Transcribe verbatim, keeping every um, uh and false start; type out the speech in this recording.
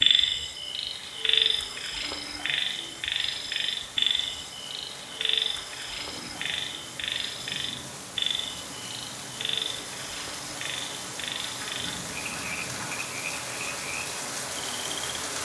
(no speech)